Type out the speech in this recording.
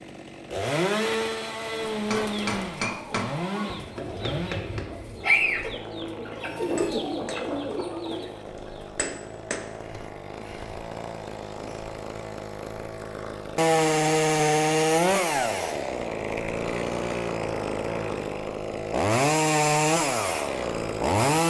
(no speech)